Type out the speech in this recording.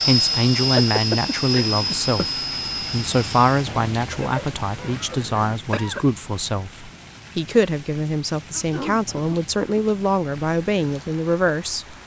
Hence angel and man naturally love self, in so far as by natural appetite each desires what is good for self. He could have given himself the same counsel, and would certainly live longer by obeying it than the reverse.